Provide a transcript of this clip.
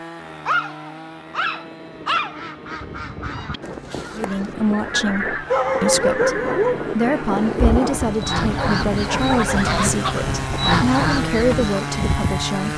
I'm watching the script. Thereupon, Fanny decided to take her brother Charles into the secret, and have him carry the work to the publisher.